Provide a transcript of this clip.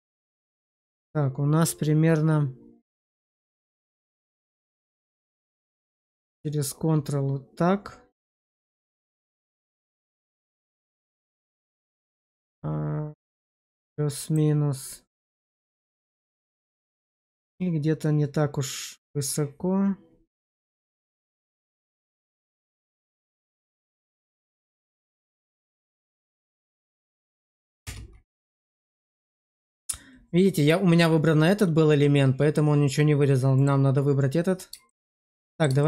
Так, у нас примерно через Ctrl вот так. Плюс-минус. И где-то не так уж высоко. Видите, у меня выбран этот был элемент, поэтому он ничего не вырезал. Нам надо выбрать этот. Так, давай.